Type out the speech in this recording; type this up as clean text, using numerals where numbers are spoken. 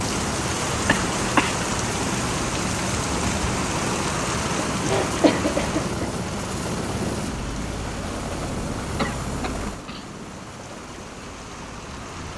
(no speech)